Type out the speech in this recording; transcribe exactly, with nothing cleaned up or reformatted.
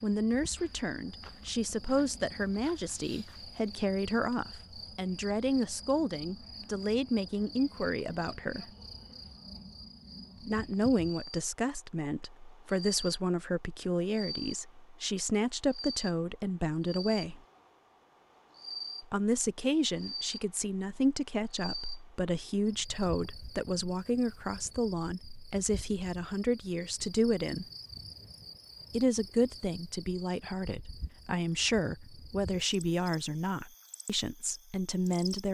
When the nurse returned, she supposed that Her Majesty had carried her off, and dreading the scolding, delayed making inquiry about her. Not knowing what disgust meant, for this was one of her peculiarities, she snatched up the toad and bounded away. On this occasion, she could see nothing to catch up but a huge toad that was walking across the lawn as if he had a hundred years to do it in. It is a good thing to be light-hearted, I am sure, whether she be ours or not, patience, and to mend their